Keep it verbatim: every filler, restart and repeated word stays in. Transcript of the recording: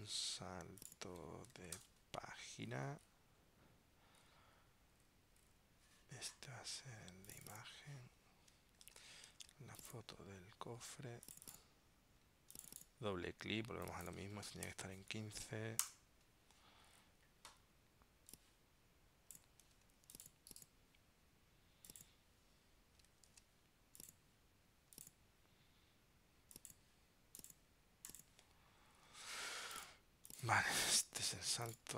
Salto de página. Este va a ser el de imagen. La foto del cofre. Doble clic, volvemos a lo mismo, tenía que estar en quince. Vale, este es el salto